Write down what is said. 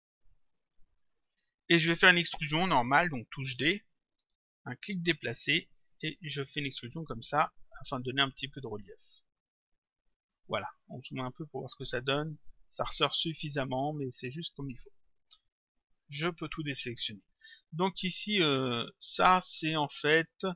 Et je vais faire une extrusion normale, donc touche D, un clic déplacé, et je fais une extrusion comme ça, afin de donner un petit peu de relief. Voilà, on zoome un peu pour voir ce que ça donne. Ça ressort suffisamment, mais c'est juste comme il faut. Je peux tout désélectionner. Donc ici, ça c'est en fait